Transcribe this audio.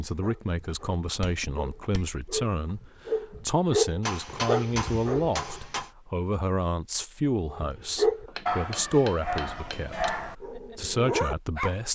to the Rickmakers' conversation on Klim's return, Thomasin was climbing into a loft over her aunt's fuel house, where the store apples were kept, to search out the best